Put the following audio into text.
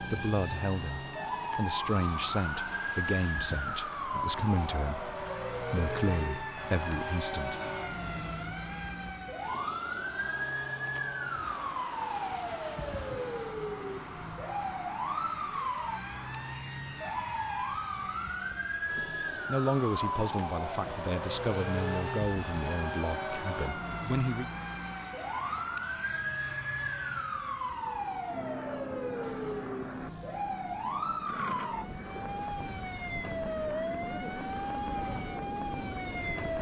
The blood held him, and the strange scent, the game scent, that was coming to him, more clearly every instant. No longer was he puzzled by the fact that they had discovered no more gold in the old log cabin. When he